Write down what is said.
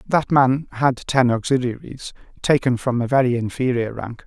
That man had 10 auxiliaries, taken from a very inferior rank,